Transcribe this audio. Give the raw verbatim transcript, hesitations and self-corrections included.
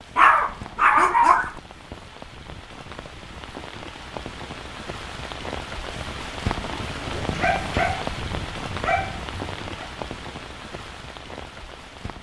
(no speech)